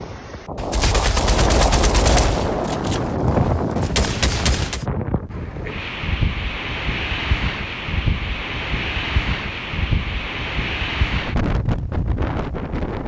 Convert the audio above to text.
(no speech)